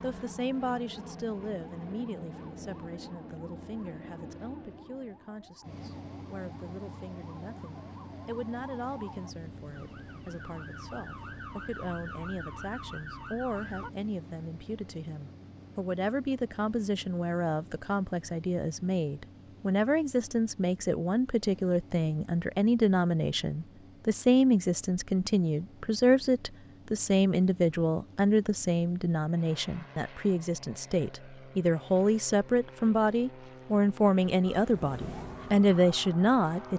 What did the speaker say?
though if the same body should still live, and immediately from the separation of the little finger have its own peculiar consciousness, whereof the little finger knew nothing, it would not at all be concerned for it as a part of itself, or could own any of its actions, or have any of them imputed to him. For whatever be the composition whereof the complex idea is made, whenever existence makes it one particular thing under any denomination, the same existence continued preserves it the same individual under the same denomination, that pre-existent state, either wholly separate from body, or in forming any other body. And if they should not, it